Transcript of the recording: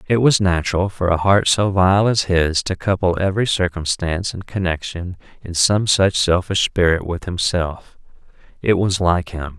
It was natural for a heart so vile as his to couple every circumstance and connection in some such selfish spirit with himself. It was like him.